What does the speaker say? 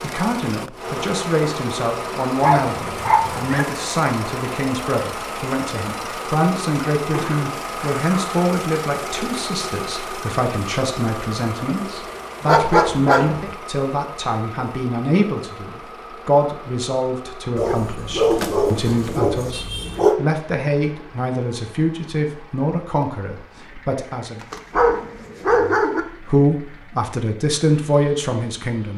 The cardinal had just raised himself on one elbow and made a sign to the king's brother, who went to him. France and Great Britain will henceforward live like two sisters, if I can trust my presentiments. That which men till that time had been unable to do, God resolved to accomplish, continued Athos. Left the Hague neither as a fugitive nor a conqueror, but as a who, after a distant voyage from his kingdom,